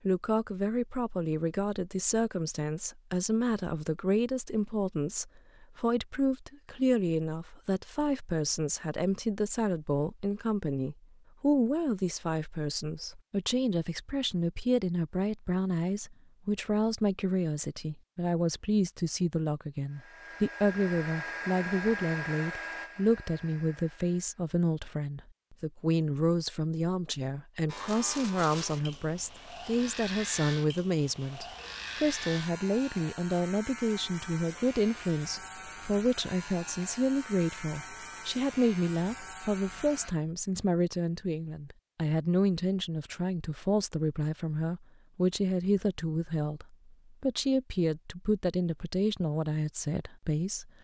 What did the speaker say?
Lecoq very properly regarded this circumstance as a matter of the greatest importance, for it proved clearly enough that 5 persons had emptied the salad bowl in company. Who were these 5 persons? A change of expression appeared in her bright brown eyes, which roused my curiosity, but I was pleased to see the lock again. The ugly river, like the woodland glade, looked at me with the face of an old friend. The queen rose from the armchair, and crossing her arms on her breast, gazed at her son with amazement. Cristel had laid me under an obligation to her good influence, for which I felt sincerely grateful. She had made me laugh for the first time since my return to England. I had no intention of trying to force the reply from her, which she had hitherto withheld. But she appeared to put that interpretation of what I had said, base,